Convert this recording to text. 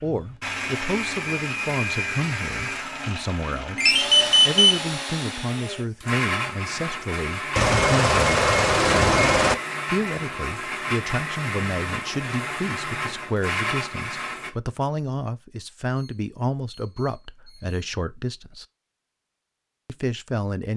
Or, if hosts of living frogs have come here from somewhere else, every living thing upon this earth may, ancestrally, come here. Theoretically, the attraction of a magnet should decrease with the square of the distance, but the falling off is found to be almost abrupt at a short distance. If a fish fell in any